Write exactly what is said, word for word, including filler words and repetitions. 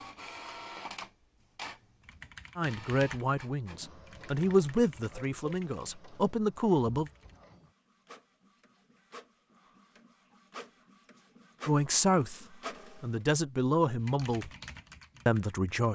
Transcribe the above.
Behind great white wings, and he was with the three flamingos, up in the cool above, going south, and the desert below him mumbled, them that rejoice.